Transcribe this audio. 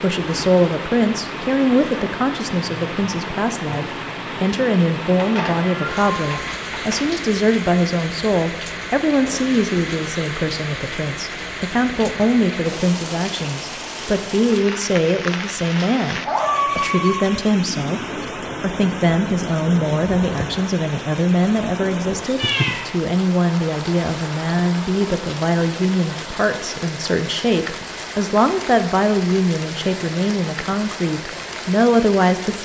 should the soul of a prince, carrying with it the consciousness of the prince's past life, enter and inform the body of a cobbler, as soon as deserted by his own soul, everyone sees he would be the same person with the prince, accountable only for the prince's actions, but who would say it was the same man, attribute them to himself, or think them his own more than the actions of any other men that ever existed? To anyone the idea of a man be but the vital union of parts in a certain shape, as long as that vital union and shape remain in the concrete, no otherwise distinct